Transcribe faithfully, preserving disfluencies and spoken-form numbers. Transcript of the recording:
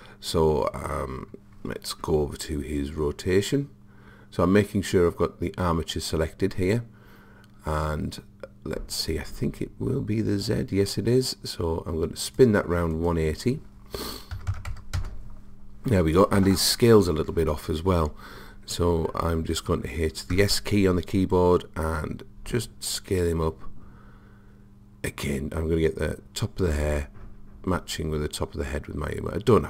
So um, let's go over to his rotation. So I'm making sure I've got the armature selected here, and let's see, I think it will be the Z. Yes, it is. So I'm going to spin that round one eighty. There we go, and his scale's a little bit off as well. So I'm just going to hit the S key on the keyboard and just scale him up. Again, I'm going to get the top of the hair matching with the top of the head with my, I don't